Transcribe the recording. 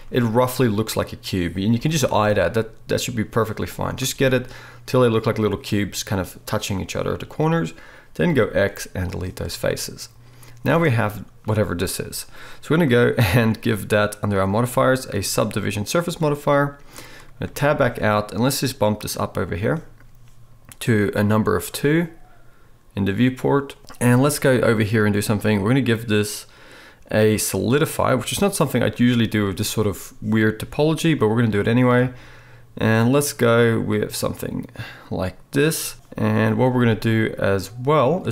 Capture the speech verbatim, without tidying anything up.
it roughly looks like a cube. And you can just eye that, that, that should be perfectly fine. Just get it till they look like little cubes kind of touching each other at the corners, then go X and delete those faces. Now we have whatever this is. So we're gonna go and give that under our modifiers a subdivision surface modifier. I'm gonna tab back out and let's just bump this up over here to a number of two in the viewport. And let's go over here and do something. We're gonna give this a solidify, which is not something I'd usually do with this sort of weird topology, but we're gonna do it anyway. And let's go with something like this. And what we're gonna do as well is